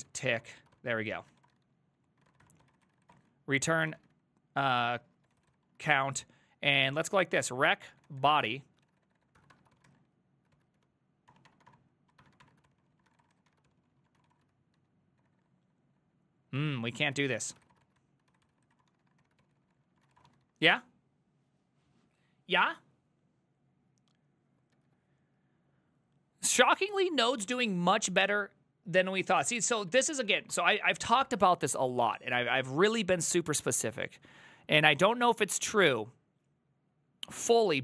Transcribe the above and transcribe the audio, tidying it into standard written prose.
tick. There we go. Return count. And let's go like this. Rec body. We can't do this. Yeah? Yeah? Shockingly, Node's doing much better than we thought. See, so this is, again, so I've talked about this a lot, and I've really been super specific. And I don't know if it's true fully,